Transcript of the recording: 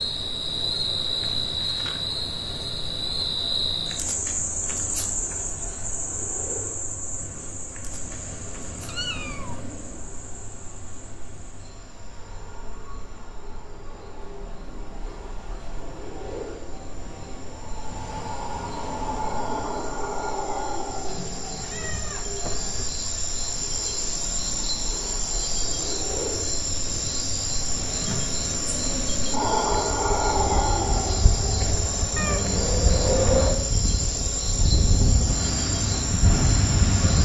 (no speech)